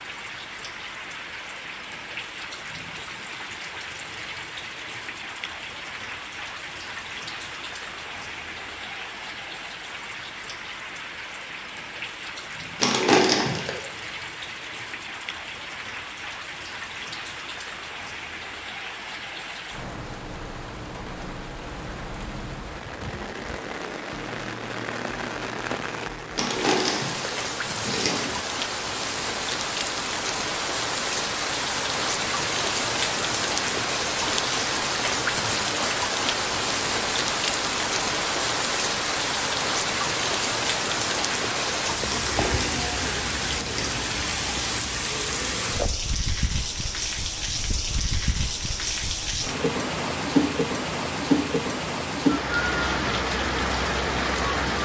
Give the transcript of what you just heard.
(no speech)